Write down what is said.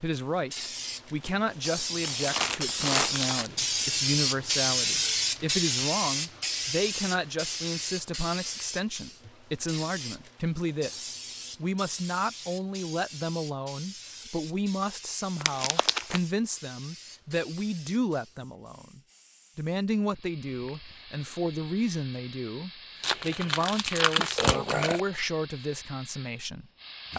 If it is right, we cannot justly object to its nationality, its universality. If it is wrong, they cannot justly insist upon its extension, its enlargement. Simply this: we must not only let them alone, but we must somehow convince them that we do let them alone. Demanding what they do, and for the reason they do, they can voluntarily stop nowhere short of this consummation.